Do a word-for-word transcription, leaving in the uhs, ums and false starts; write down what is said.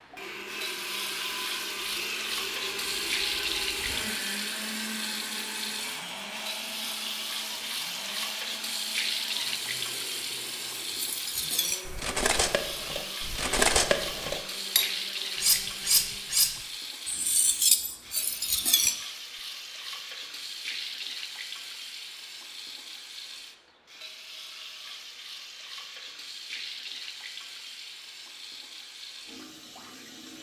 (no speech)